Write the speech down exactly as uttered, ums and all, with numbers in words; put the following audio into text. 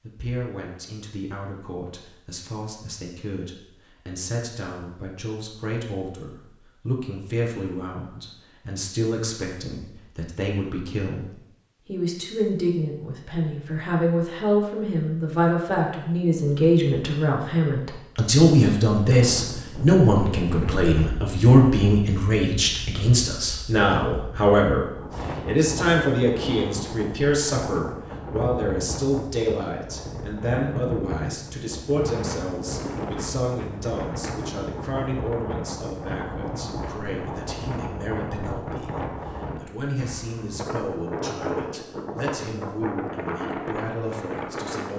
The pair went into the outer court as fast as they could, and sat down by Jove's great altar, looking fearfully round, and still expecting that they would be killed. He was too indignant with Penny for having withheld from him the vital fact of Nina's engagement to Ralph Hammond. Until we have done this, no one can complain of your being enraged against us. Now, however, it is time for the Achaeans to prepare supper while there is still daylight, and then otherwise to disport themselves with song and dance, which are the crowning ornaments of a banquet. Pray that he may marry Penelope, but when he has seen this bow and tried it, let him woo and make bridal offerings to Semele.